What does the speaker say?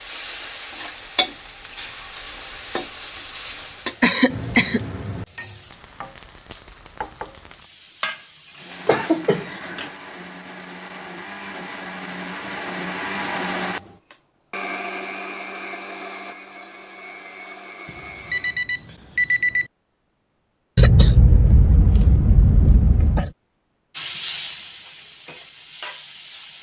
(no speech)